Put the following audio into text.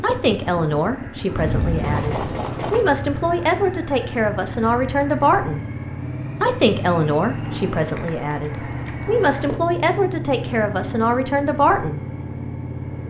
I think, Elinor," she presently added, "we must employ Edward to take care of us in our return to Barton." "I think, Elinor," she presently added, "we must employ Edward to take care of us in our return to Barton."